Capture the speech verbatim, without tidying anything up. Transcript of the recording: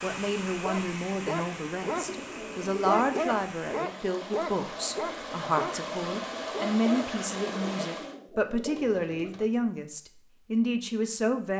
What made her wonder more than all the rest was a large library filled with books, a harpsichord, and many pieces of music, but particularly the youngest. Indeed, she was so very